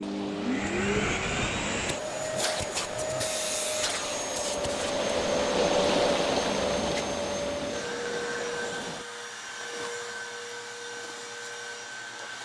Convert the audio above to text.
(no speech)